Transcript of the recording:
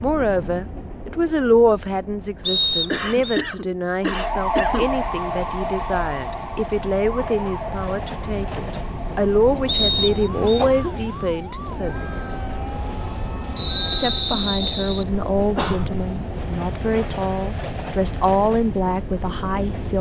Moreover, it was a law of Hadden's existence never to deny himself of anything that he desired, if it lay within his power to take it, a law which had led him always deeper into sin. Steps behind her was an old gentleman, not very tall, dressed all in black with a high silk